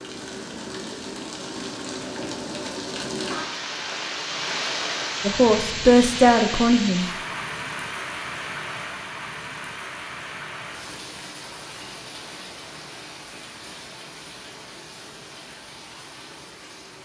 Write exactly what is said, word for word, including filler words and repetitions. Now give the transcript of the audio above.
The horse burst out upon him.